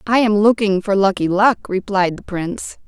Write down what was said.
"I am looking for lucky luck," replied the prince.